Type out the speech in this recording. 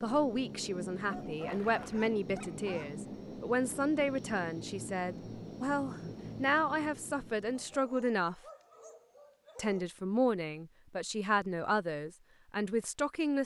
The whole week she was unhappy and wept many bitter tears, but when Sunday returned she said, "Well, now I have suffered and struggled enough." Tended for mourning, but she had no others, and with stockingless